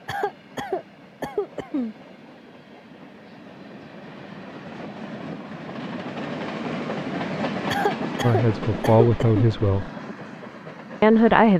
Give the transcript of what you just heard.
Our heads will fall without his will. Manhood, I have